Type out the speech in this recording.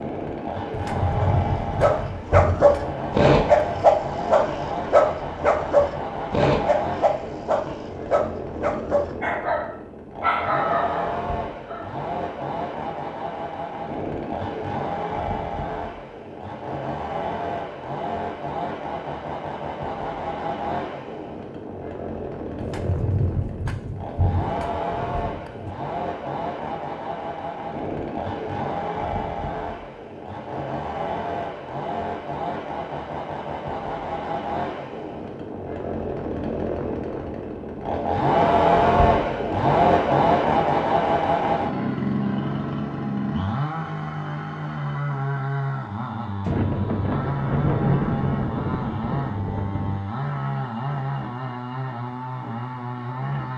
(no speech)